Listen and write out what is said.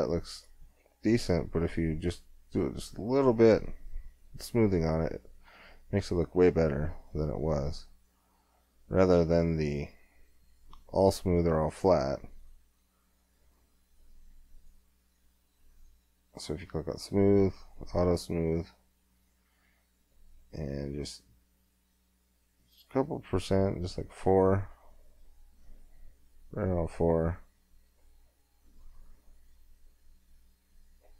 That looks decent, but if you just do it just a little bit, smoothing on it, makes it look way better than it was, rather than the all smooth or all flat. So if you click on smooth, auto smooth, and just a couple percent, just like 4, right on 4.